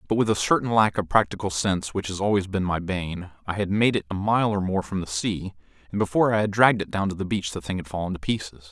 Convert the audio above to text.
but with a certain lack of practical sense which has always been my bane, I had made it a mile or more from the sea, and before I had dragged it down to the beach the thing had fallen to pieces.